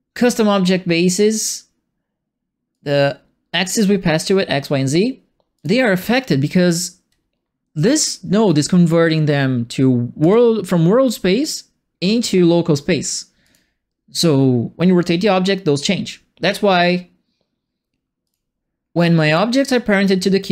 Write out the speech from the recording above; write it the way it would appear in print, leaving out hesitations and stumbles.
custom object bases, the axes we pass to it, X, Y, and Z, they are affected because this node is converting them to from world space into local space. So when you rotate the object, those change. That's why when my objects are parented to the